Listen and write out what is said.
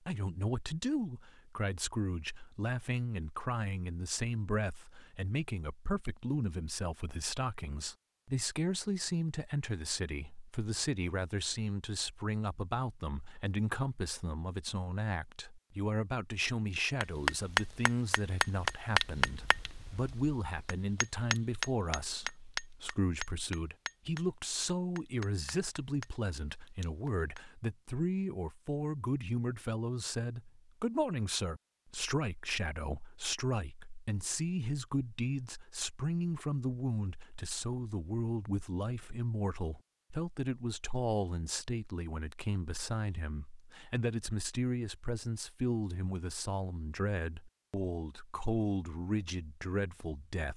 "I don't know what to do," cried Scrooge, laughing and crying in the same breath, and making a perfect loon of himself with his stockings. They scarcely seemed to enter the city, for the city rather seemed to spring up about them and encompass them of its own act. "You are about to show me shadows of the things that have not happened, but will happen in the time before us," Scrooge pursued. He looked so irresistibly pleasant, in a word, that 3 or 4 good-humored fellows said, "Good morning, sir." Strike, Shadow, strike, and see his good deeds springing from the wound to sow the world with life immortal. Felt that it was tall and stately when it came beside him, and that its mysterious presence filled him with a solemn dread. Cold, cold, rigid, dreadful death